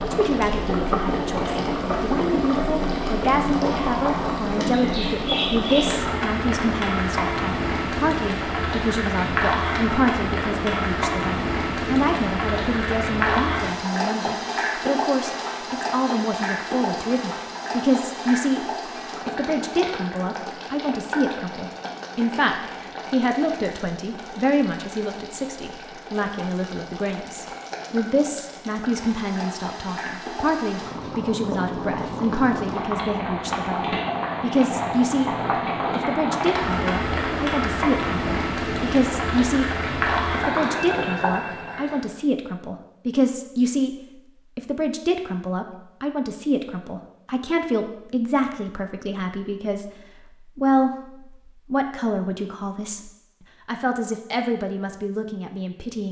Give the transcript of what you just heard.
Would you rather be if you had a choice? Blackly beautiful, or dazzlingly clever, or angelically good? With this, Matthew's companion stopped talking. Partly because she was out of breath, and partly because they had reached the limit. And I've never had a pretty dress in my life that I can remember. But of course, it's all the more to look forward to, isn't it? Because, you see, if the bridge did crumple up, I want to see it crumple. In fact, he had looked at 20 very much as he looked at 60, lacking a little of the grayness. With this, Matthew's companion stopped talking, partly because she was out of breath, and partly because they had reached the bottom. Because, you see, if the bridge did crumple up, I want to see it crumple. Because, you see, if the bridge did crumple up, I want to see it crumple. Because, you see, if the bridge did crumple up, I want to see it crumple. I can't feel exactly perfectly happy because, well, what color would you call this? I felt as if everybody must be looking at me and pitying